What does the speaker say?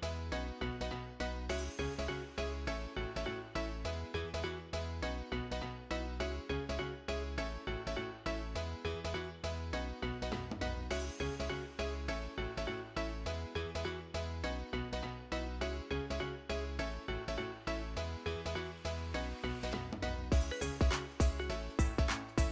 (no speech)